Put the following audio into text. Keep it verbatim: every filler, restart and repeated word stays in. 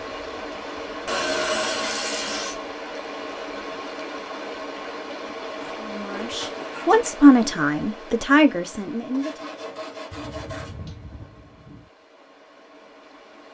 Once upon a time, the tiger sent an invitation.